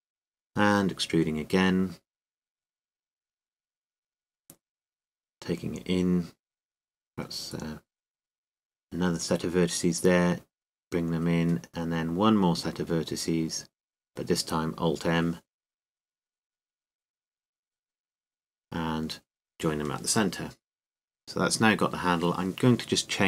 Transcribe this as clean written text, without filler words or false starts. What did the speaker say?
and extruding again, taking it in. That's another set of vertices there, bring them in, and then one more set of vertices, but this time Alt-M, and join them at the center. So that's now got the handle. I'm going to just change